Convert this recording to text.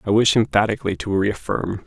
I wish emphatically to reaffirm